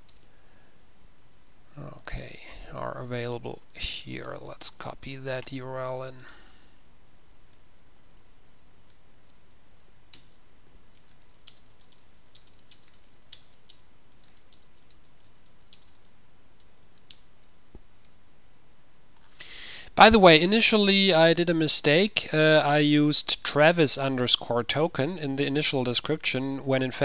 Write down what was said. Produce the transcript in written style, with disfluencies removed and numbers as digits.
okay, are available here. Let's copy that URL and by the way, initially I did a mistake. I used Travis_token in the initial description when in fact